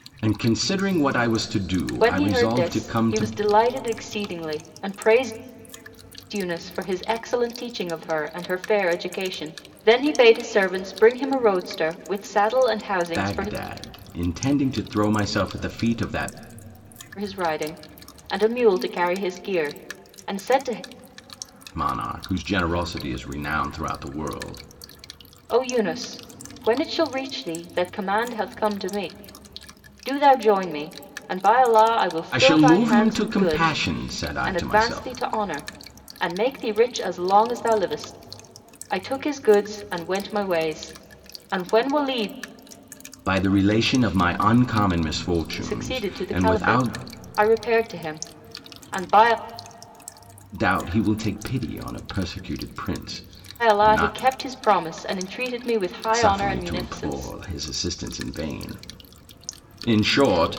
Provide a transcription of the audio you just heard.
And considering what I was to do, I resolved to come to... He was delighted exceedingly, and praised Eunice for his excellent teaching of her and her fair education. Then he bade his servants bring him a roadster with saddle and housings for Baghdad, intending to throw myself at the feet of that for his riding, and a mule to carry his gear, and said to him, monarch, whose generosity is renowned throughout the world, O Eunice, when it shall reach thee that command hath come to me, do thou join me, and by Allah I will fill thy hands with good, said I, and advance thee to honor, and make thee rich as long as thou livest. I took his goods and went my ways. And when Walid, by the relation of my uncommon misfortunes, succeeded to the caliphate, I repaired to him, and by doubt he will take pity on a persecuted prince. By Allah, he kept his promise and entreated me with high honor and munificence. To implore his assistance in vain. In short,